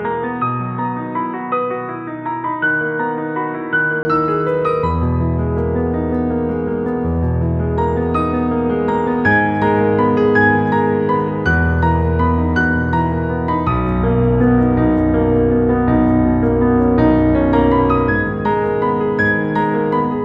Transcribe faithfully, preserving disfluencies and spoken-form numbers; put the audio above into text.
(no speech)